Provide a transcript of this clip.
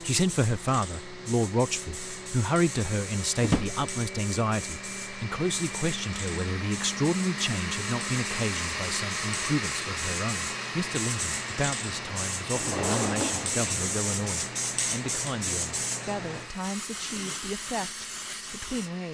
She sent for her father, Lord Rochford, who hurried to her in a state of the utmost anxiety, and closely questioned her whether the extraordinary change had not been occasioned by some imprudence of her own. Mr. Lincoln, about this time, was offered the nomination for Governor of Illinois, and declined the honour. Together at times achieved the effect between ways.